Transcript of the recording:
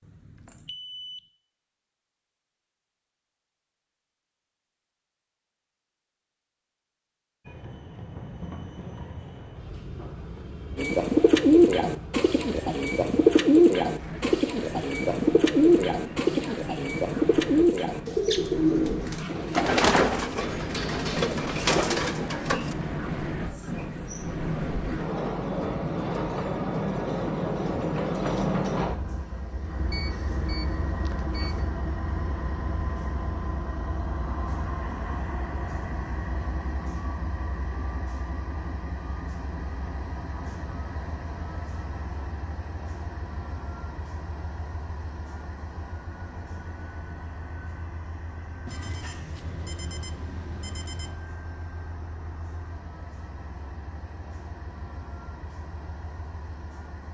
(no speech)